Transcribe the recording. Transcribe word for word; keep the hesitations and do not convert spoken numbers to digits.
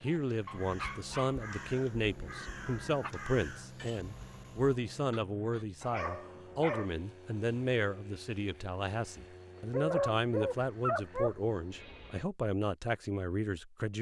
Here lived once the son of the king of Naples, himself a prince, and, worthy son of a worthy sire, alderman and then mayor of the city of Tallahassee. At another time in the flat woods of Port Orange, I hope I am not taxing my readers' credulity.